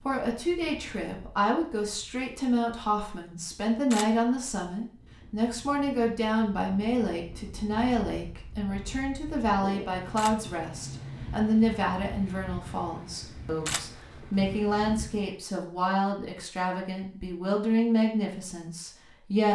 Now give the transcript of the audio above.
For a 2-day trip, I would go straight to Mount Hoffman, spend the night on the summit, next morning go down by May Lake to Tenaya Lake, and return to the valley by Clouds Rest and the Nevada and Vernal Falls, making landscapes of wild, extravagant, bewildering magnificence, yes,